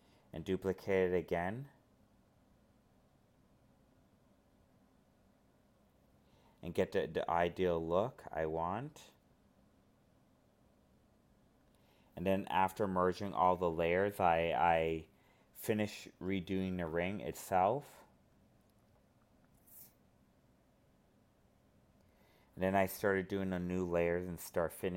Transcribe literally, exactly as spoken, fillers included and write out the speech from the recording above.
and duplicate it again. And get the, the ideal look I want. And then after merging all the layers, I, I finish redoing the ring itself. And then I started doing the new layers and start finishing.